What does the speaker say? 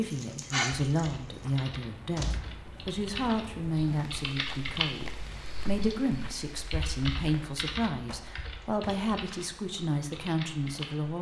Feeling, he was alarmed at the idea of death, but his heart remained absolutely cold, made a grimace expressing painful surprise, while by habit he scrutinised the countenance of Laurent.